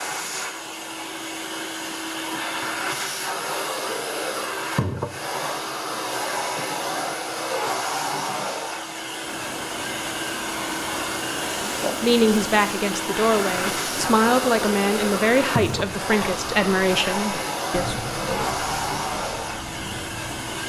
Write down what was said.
Leaning his back against the doorway, smiled like a man in the very height of the frankest admiration. Yes.